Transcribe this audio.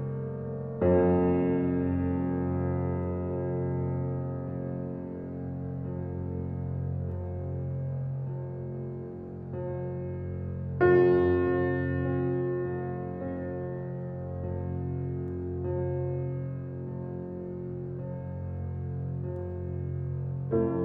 (no speech)